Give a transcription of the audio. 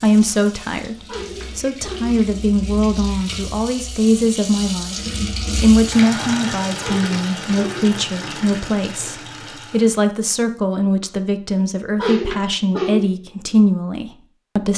I am so tired of being whirled on through all these phases of my life, in which nothing abides by me, no creature, no place. It is like the circle in which the victims of earthly passion eddy continually.